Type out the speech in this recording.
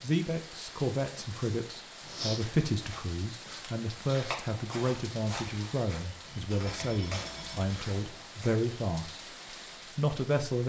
xebecs, corvettes and frigates are the fittest to cruise, and the first have the great advantage of rowing as well as sailing, I am told, very fast. Not a vessel of